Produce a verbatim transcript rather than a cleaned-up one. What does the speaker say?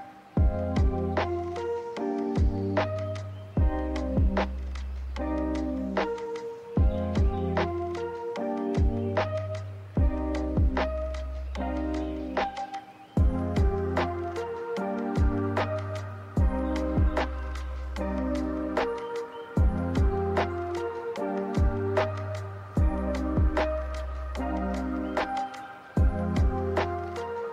(no speech)